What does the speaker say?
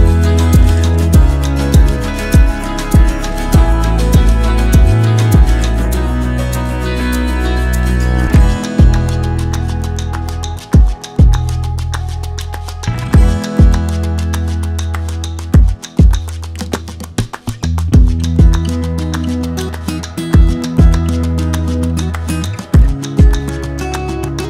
(no speech)